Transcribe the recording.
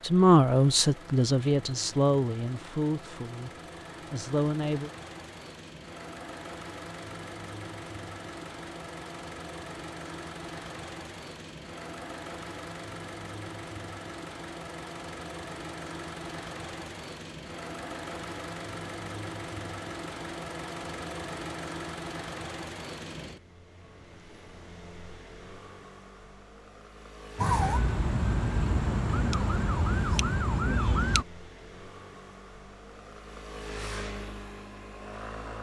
Tomorrow, said Lizaveta slowly and thoughtfully, as though unable.